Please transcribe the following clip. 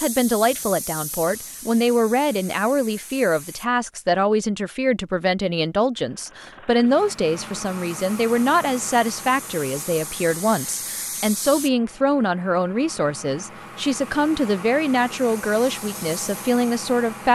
had been delightful at Downport when they were read in hourly fear of the tasks that always interfered to prevent any indulgence. But in those days, for some reason, they were not as satisfactory as they appeared once. And so, being thrown on her own resources, she succumbed to the very natural girlish weakness of feeling a sort of